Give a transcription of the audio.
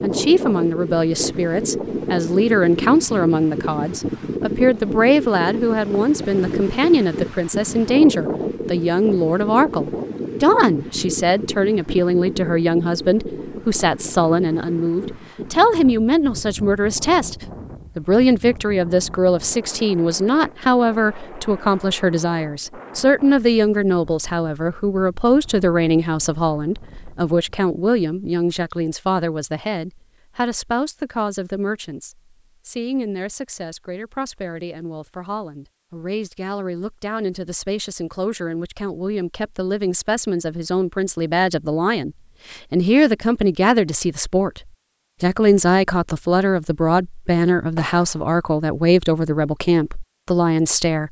and chief among the rebellious spirits, as leader and counselor among the Cods, appeared the brave lad who had once been the companion of the princess in danger, the young Lord of Arkell. "Don," she said, turning appealingly to her young husband, who sat sullen and unmoved, "tell him you meant no such murderous test." The brilliant victory of this girl of 16 was not, however, to accomplish her desires. Certain of the younger nobles, however, who were opposed to the reigning House of Holland, of which Count William, young Jacqueline's father, was the head, had espoused the cause of the merchants, seeing in their success greater prosperity and wealth for Holland. A raised gallery looked down into the spacious enclosure in which Count William kept the living specimens of his own princely badge of the lion, and here the company gathered to see the sport. Jacqueline's eye caught the flutter of the broad banner of the House of Arkell that waved over the rebel camp. The lion's stare,